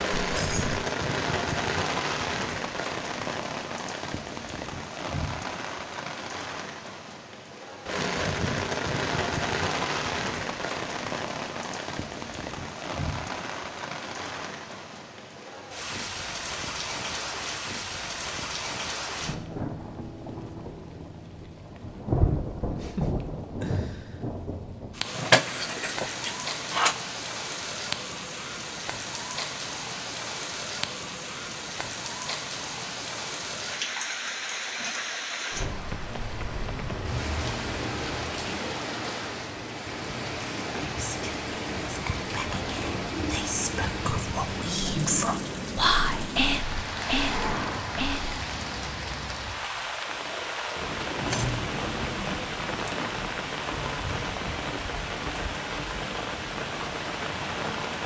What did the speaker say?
(no speech)